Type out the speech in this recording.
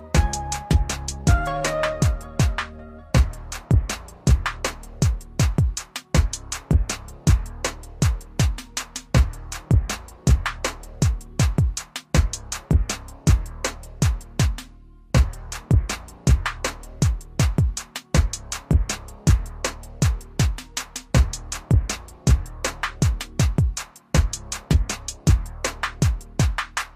(no speech)